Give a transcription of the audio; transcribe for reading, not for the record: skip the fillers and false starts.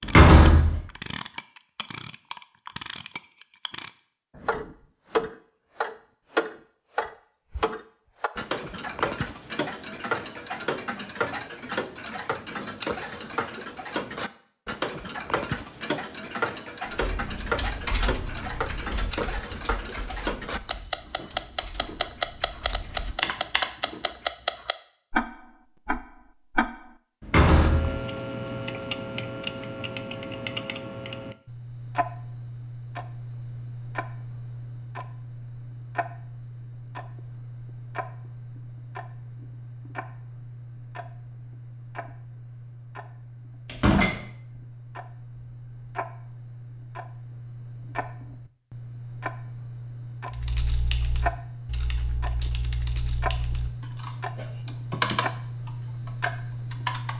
(no speech)